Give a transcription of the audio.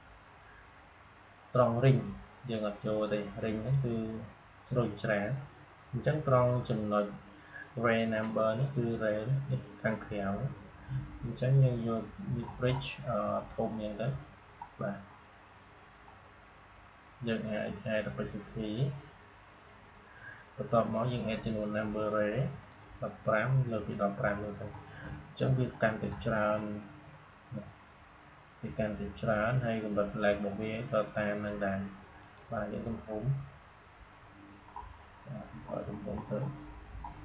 tròn ring giờ ngập vô đây ring nó từ rồi trẻ chắc tròn chừng nội ray number nó từ ray nó càng khéo chắc như vô bridge thôm như đấy và giờ hai đặc biệt thì tóm máu những hai trên number ray đọc pram lời bị đọc pram luôn trong việc càng được tràn thì càng được tràn hay còn bật lại một cái tan năng đàn và những con húm gọi đồng vốn tới